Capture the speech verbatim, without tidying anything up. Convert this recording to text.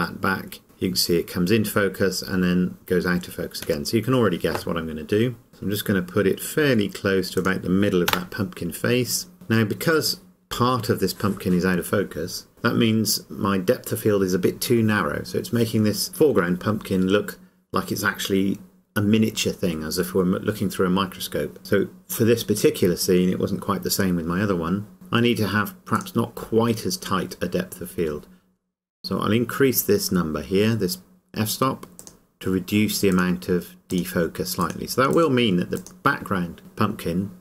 that back, you can see it comes into focus and then goes out of focus again. So you can already guess what I'm going to do. So I'm just going to put it fairly close to about the middle of that pumpkin face. Now, because part of this pumpkin is out of focus, that means my depth of field is a bit too narrow. So it's making this foreground pumpkin look like it's actually a miniature thing, as if we're looking through a microscope. So for this particular scene, it wasn't quite the same with my other one. I need to have perhaps not quite as tight a depth of field. So I'll increase this number here, this f-stop, to reduce the amount of defocus slightly. So that will mean that the background pumpkin